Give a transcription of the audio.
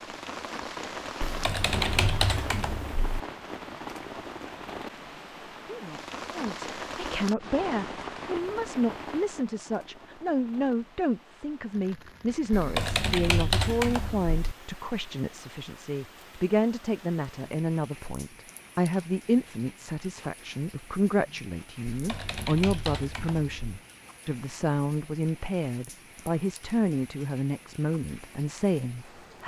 I cannot bear. You must not listen to such. No, no, don't think of me. Mrs. Norris, being not at all inclined to question its sufficiency, began to take the matter in another point. I have the infinite satisfaction of congratulating you on your brother's promotion. But the sound was impaired by his turning to her the next moment and saying,